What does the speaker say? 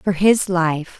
for his life.